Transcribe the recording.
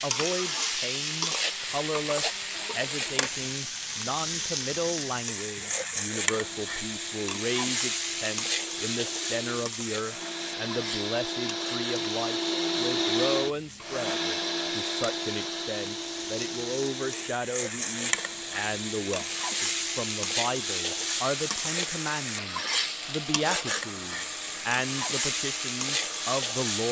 Avoid tame, colorless, hesitating, non-committal language. Universal peace will raise its tent in the center of the earth, and the blessed tree of life will grow and spread to such an extent that it will overshadow the east and the west. From the Bible are the 10 Commandments, the Beatitudes, and the petitions of the Lord.